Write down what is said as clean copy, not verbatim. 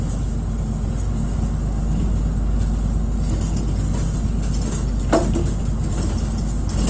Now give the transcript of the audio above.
(no speech)